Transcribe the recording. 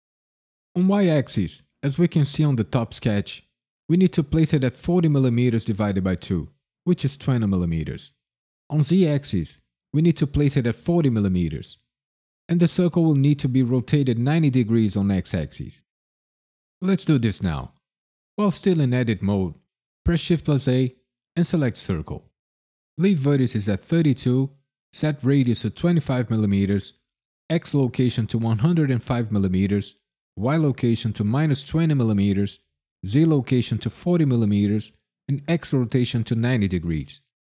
On y-axis, as we can see on the top sketch, we need to place it at 40 mm divided by 2, which is 20 mm. On z-axis, we need to place it at 40 mm. And the circle will need to be rotated 90 degrees on x-axis. Let's do this now. While still in edit mode, press Shift+A and select circle. Leave vertices at 32, set radius to 25 mm, x location to 105 mm, y location to -20 mm, z location to 40 mm, and x rotation to 90 degrees.